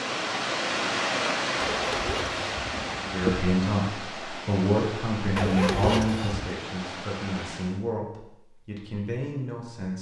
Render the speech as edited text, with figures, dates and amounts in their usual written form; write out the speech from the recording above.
European time, a word comprehending all manifestations of the unseen world, yet conveying no sense